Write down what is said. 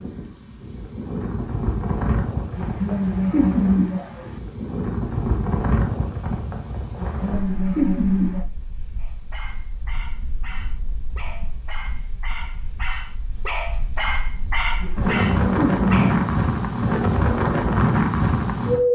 (no speech)